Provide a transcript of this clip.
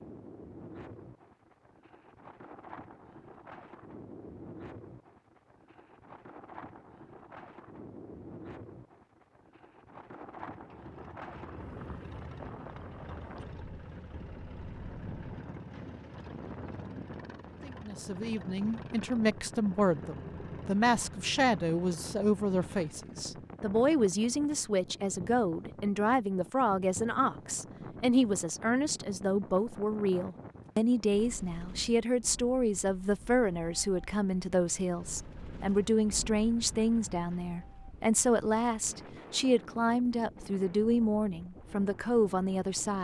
Of the evening intermixed and blurred them. The mask of shadow was over their faces. The boy was using the switch as a goad and driving the frog as an ox, and he was as earnest as though both were real. Many days now she had heard stories of the foreigners who had come into those hills and were doing strange things down there, and so at last she had climbed up through the dewy morning from the cove on the other side.